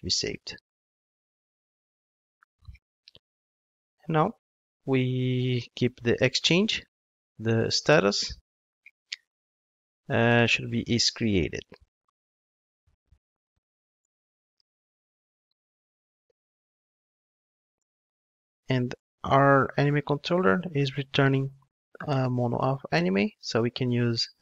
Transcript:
received. Now we keep the exchange. The status should be is created. And our anime controller is returning mono of anime, so we can use